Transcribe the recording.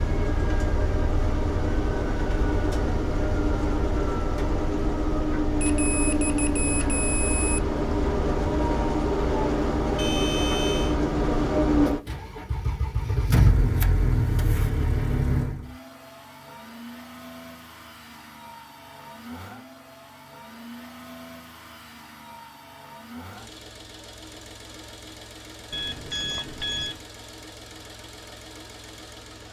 (no speech)